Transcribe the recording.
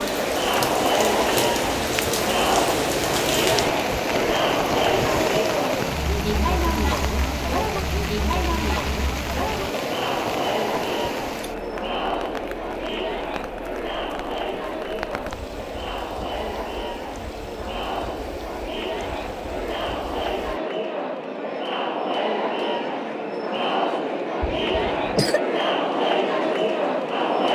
(no speech)